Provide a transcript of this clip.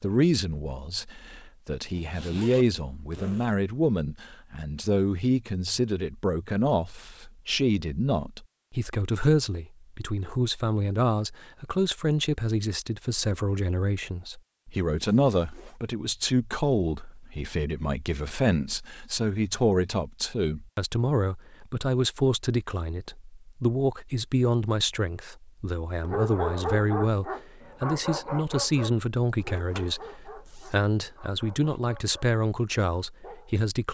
The reason was that he had a liaison with a married woman, and though he considered it broken off, she did not. Heathcote of Hursley, between whose family and ours a close friendship has existed for several generations. He wrote another, but it was too cold. He feared it might give offence, so he tore it up too. As tomorrow, but I was forced to decline it. The walk is beyond my strength, though I am otherwise very well, and this is not a season for donkey carriages. And, as we do not like to spare Uncle Charles, he has declined